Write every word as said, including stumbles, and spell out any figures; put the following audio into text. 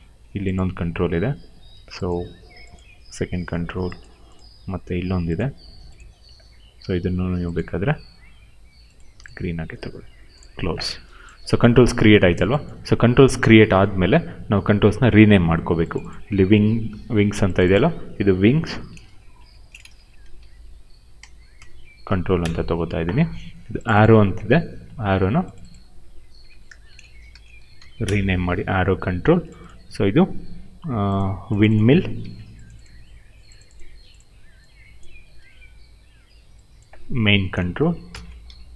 ಇಲ್ಲಿ ಇನ್ನೊಂದು ಕಂಟ್ರೋಲ್ ಇದೆ. ಸೊ ಸೆಕೆಂಡ್ ಕಂಟ್ರೋಲ್ ಮತ್ತು ಇಲ್ಲೊಂದಿದೆ. ಸೊ ಇದನ್ನು ನೀವು ಬೇಕಾದರೆ ಗ್ರೀನಾಗಿ ತಗೊಳ್ಳಿ. Close. So controls create ಆಯ್ತಲ್ವ. So controls create ಆದಮೇಲೆ ನಾವು ಕಂಟ್ರೋಲ್ಸ್ನ ರೀನೇಮ್ ಮಾಡ್ಕೋಬೇಕು. ಇಲ್ಲಿ ವಿಂಗ್ ವಿಂಗ್ಸ್ ಅಂತ ಇದೆಯಲ್ಲ, ಇದು ವಿಂಗ್ಸ್ ಕಂಟ್ರೋಲ್ ಅಂತ ತಗೋತಾ ಇದ್ದೀನಿ. ಇದು ಆ್ಯರೋ ಅಂತಿದೆ, ಆ್ಯರೋನ ರೀನೇಮ್ ಮಾಡಿ ಆ್ಯರೋ ಕಂಟ್ರೋಲ್. ಸೊ ಇದು ವಿಂಡ್ ಮಿಲ್ ಮೇನ್ ಕಂಟ್ರೋಲ್.